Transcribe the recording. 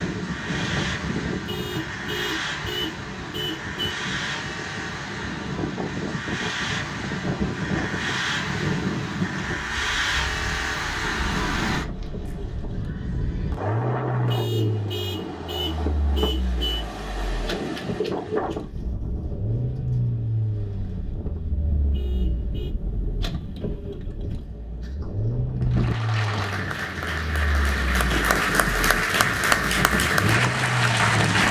(no speech)